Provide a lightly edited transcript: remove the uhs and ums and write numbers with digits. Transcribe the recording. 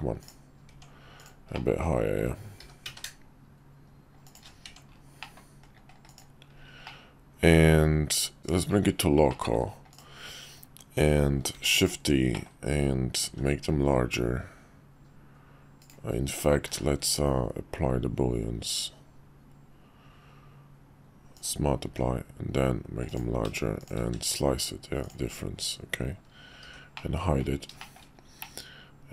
Come on. A bit higher, yeah. And let's bring it to local. And Shift D and make them larger. In fact, let's apply the booleans. Let's multiply and then make them larger and slice it. Yeah, difference. Okay, and hide it.